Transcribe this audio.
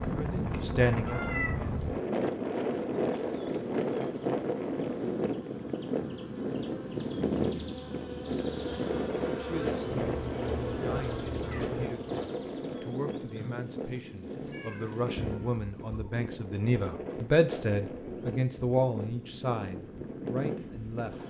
Standing up. She is a student, dying to work for the emancipation of the Russian woman on the banks of the Neva. A bedstead against the wall on each side, right and left.